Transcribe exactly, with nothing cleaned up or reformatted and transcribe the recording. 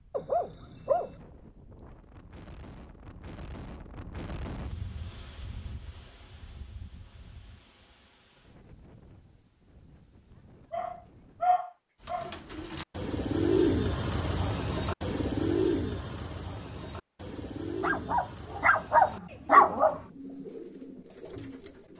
(no speech)